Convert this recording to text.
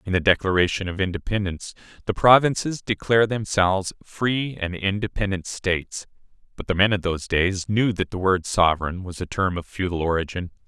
In the Declaration of Independence, the provinces declare themselves free and independent states. But the men of those days knew that the word sovereign was a term of feudal origin.